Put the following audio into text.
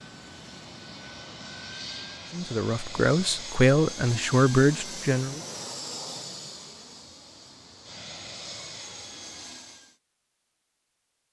To the ruffed grouse, quail, and the shorebirds generally.